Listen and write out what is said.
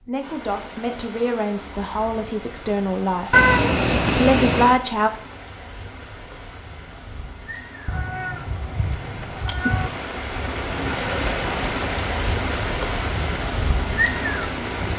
Nechludoff meant to rearrange the whole of his external life, to let his large house